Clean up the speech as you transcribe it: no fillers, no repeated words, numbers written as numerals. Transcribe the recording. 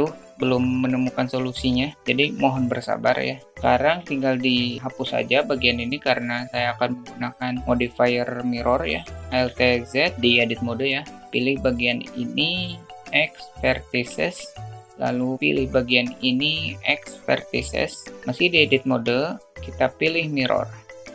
belum menemukan solusinya, jadi mohon bersabar ya. Sekarang tinggal dihapus saja bagian ini karena saya akan menggunakan modifier mirror ya, Alt Z di edit mode ya. Pilih bagian ini X vertices, lalu pilih bagian ini X vertices, masih di edit mode, kita pilih mirror.